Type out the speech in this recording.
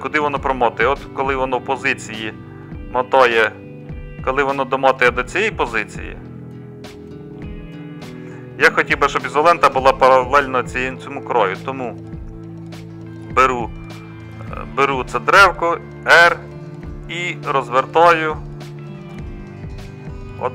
Куди воно промотує? От коли воно в позиції мотає, коли воно домотує до цієї позиції, я хотів би, щоб ізолента була паралельно цьому крою. Тому беру це древко, R і розвертаю